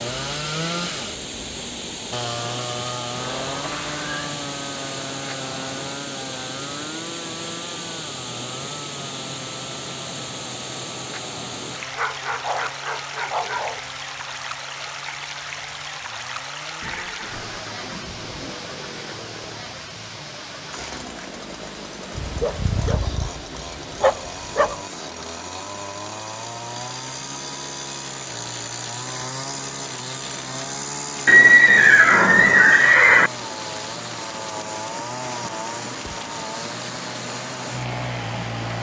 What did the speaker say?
(no speech)